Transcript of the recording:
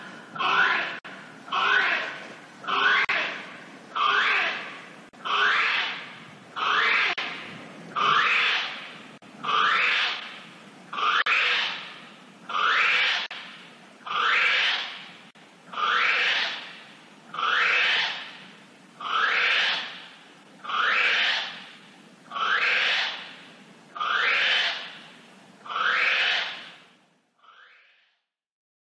(no speech)